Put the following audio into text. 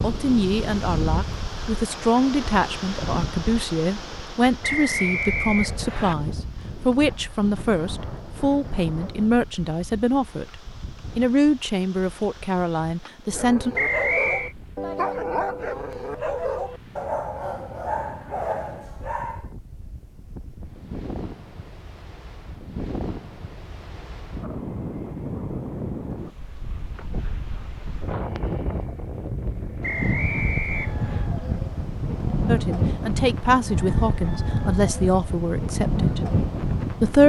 Montigny and Arlac, with a strong detachment of arquebusiers, went to receive the promised supplies, for which, from the first, full payment in merchandise had been offered. In a rude chamber of Fort Caroline, the sentinel and take passage with Hawkins unless the offer were accepted. The third